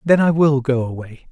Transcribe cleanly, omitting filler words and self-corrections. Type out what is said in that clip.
Then I will go away.